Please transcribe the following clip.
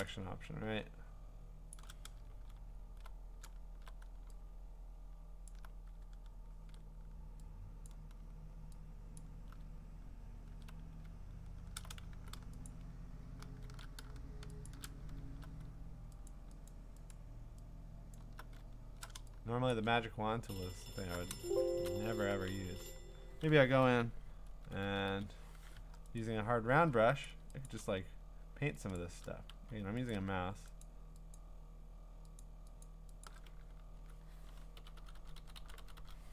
action option, right? Normally the magic wand tool is the thing I would never ever use. Maybe I go in and using a hard round brush, I could just like paint some of this stuff. You know, I'm using a mouse.